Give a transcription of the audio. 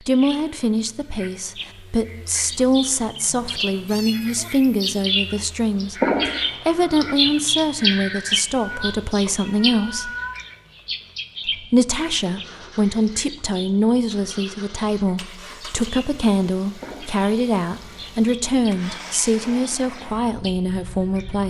Jimmo had finished the piece, but still sat softly running his fingers over the strings, evidently uncertain whether to stop or to play something else. Natasha went on tiptoe noiselessly to the table, took up a candle, carried it out, and returned, seating herself quietly in her former place.